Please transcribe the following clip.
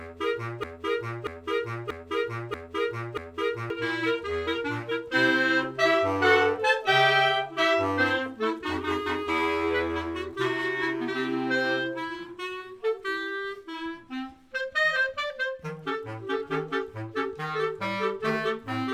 (no speech)